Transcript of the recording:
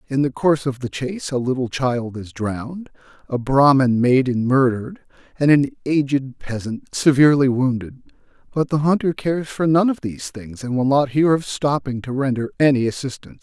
In the course of the chase, a little child is drowned, a Brahmin maiden murdered, and an aged peasant severely wounded. But the hunter cares for none of these things and will not hear of stopping to render any assistance.